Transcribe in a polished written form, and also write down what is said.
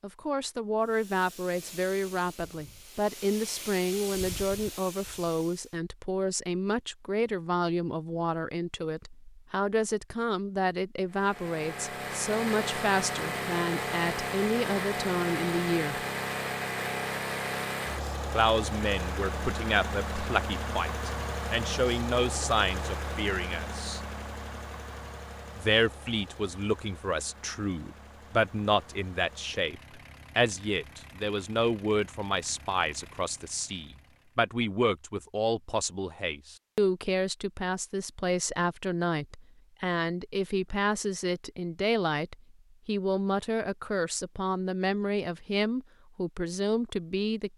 Of course, the water evaporates very rapidly, but in the spring, when the Jordan overflows and pours a much greater volume of water into it, how does it come that it evaporates so much faster than at any other time in the year? Klau's men were putting up a plucky fight and showing no signs of fearing us. Their fleet was looking for us, true, but not in that shape. As yet, there was no word from my spies across the sea, but we worked with all possible haste. Who cares to pass this place after night? And if he passes it in daylight, he will mutter a curse upon the memory of him who presumed to be the